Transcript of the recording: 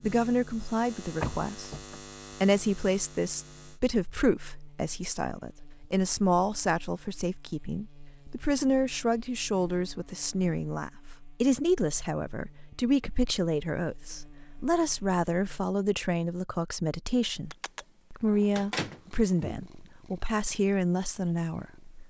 The governor complied with the request, and as he placed this "bit of proof," as he styled it, in a small satchel for safe keeping, the prisoner shrugged his shoulders with a sneering laugh. It is needless, however, to recapitulate her oaths. Let us rather follow the train of Lecoq's meditation. Maria, prison van, will pass here in less than an hour.